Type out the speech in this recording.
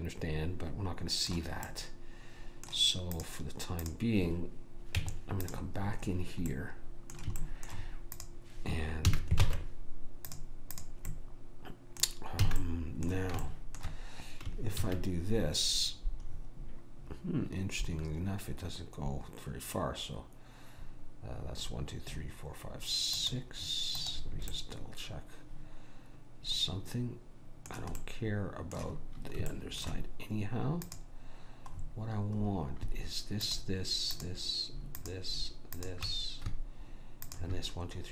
understand, but we're not going to see that. So for the time being, I'm going to come back in here and now if I do this, interestingly enough, it doesn't go very far. So that's 1, 2, 3, 4, 5, 6. Let me just double check something. I don't care about the underside anyhow. What I want is this, and this 1, 2, 3.